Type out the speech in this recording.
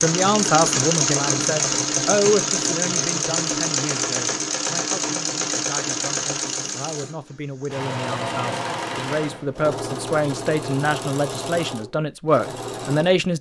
From the almshouse, the woman came out and said, "Oh, if this had only been done 10 years ago, my husband died in drunken, I would not have been a widow in the almshouse. Been raised for the purpose of swaying state and national legislation has done its work, and the nation is